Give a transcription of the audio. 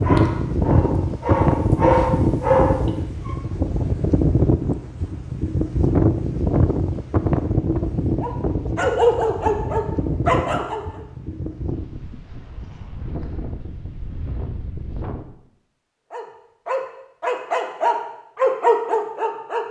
(no speech)